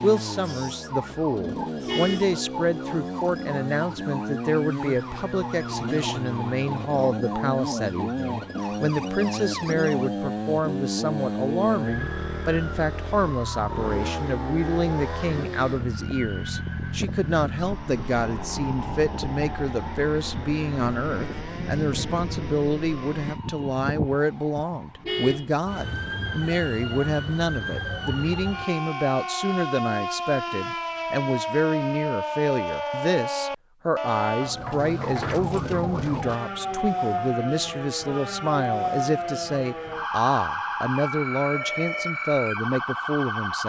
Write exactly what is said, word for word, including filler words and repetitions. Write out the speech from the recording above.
Will Sommers, the fool, one day spread through court an announcement that there would be a public exhibition in the main hall of the palace that evening, when the Princess Mary would perform the somewhat alarming, but in fact harmless operation of wheedling the king out of his ears. She could not help that God had seen fit to make her the fairest being on earth, and the responsibility would have to lie where it belonged, with God. Mary would have none of it. The meeting came about sooner than I expected, and was very near a failure. This, her eyes, bright as overgrown dewdrops, twinkled with a mischievous little smile, as if to say, "Ah, another large, handsome fellow to make a fool of himself."